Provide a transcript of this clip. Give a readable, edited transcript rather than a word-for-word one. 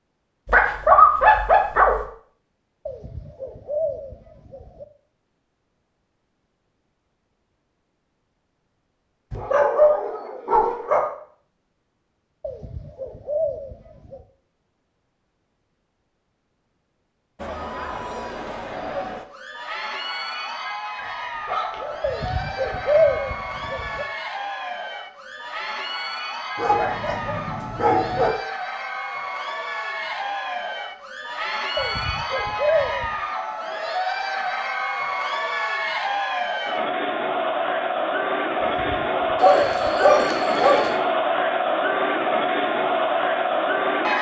(no speech)